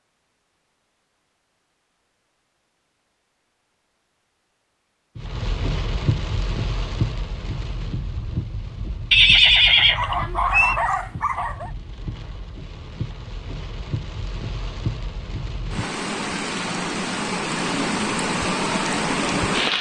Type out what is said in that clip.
(no speech)